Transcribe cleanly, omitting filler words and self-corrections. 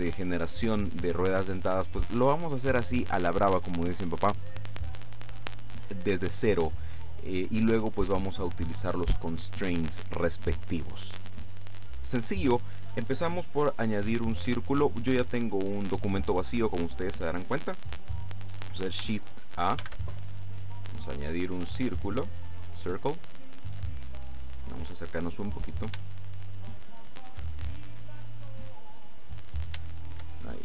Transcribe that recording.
de generación de ruedas dentadas, pues lo vamos a hacer así a la brava, como dice mi papá, desde cero, y luego pues vamos a utilizar los constraints respectivos. Sencillo. Empezamos por añadir un círculo. Yo ya tengo un documento vacío, como ustedes se darán cuenta. Vamos a hacer Shift A, vamos a añadir un círculo, circle. Vamos a acercarnos un poquito.